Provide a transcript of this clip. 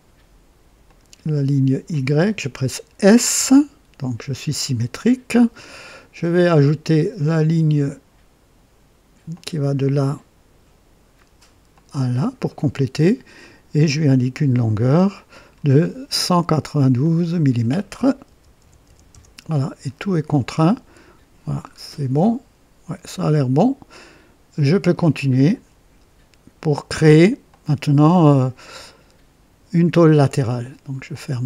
la ligne Y, je presse S, donc je suis symétrique. Je vais ajouter la ligne qui va de là à là pour compléter, et je lui indique une longueur de 192 mm. Voilà, et tout est contraint. Voilà, c'est bon, ouais, ça a l'air bon. Je peux continuer pour créer maintenant une tôle latérale. Donc je ferme